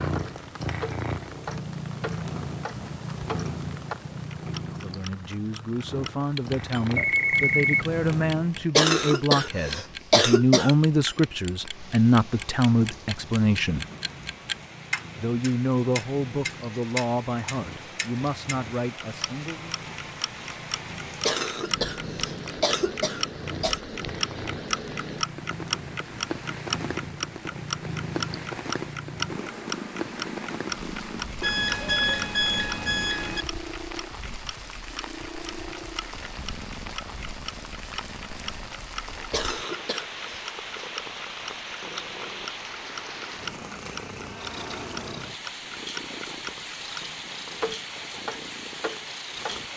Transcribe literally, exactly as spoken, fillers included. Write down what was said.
The learned Jews grew so fond of their Talmud that they declared a man to be a blockhead if he knew only the Scriptures and not the Talmud explanation. Though you know the whole book of the law by heart, you must not write a single word.